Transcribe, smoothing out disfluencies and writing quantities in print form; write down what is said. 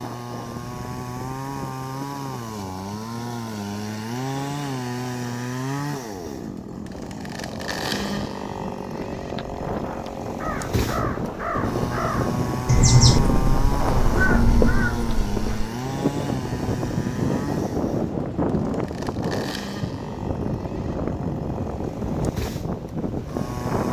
(no speech)